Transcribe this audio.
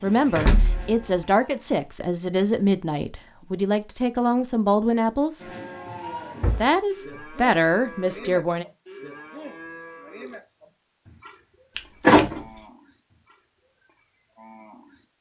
Remember, it's as dark at 6 as it is at midnight. Would you like to take along some Baldwin apples? That is better, Miss Dearborn.